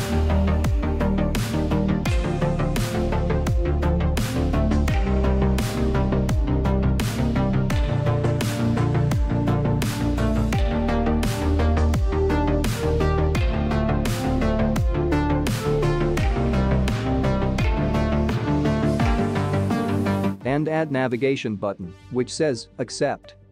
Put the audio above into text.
And add navigation button, which says accept.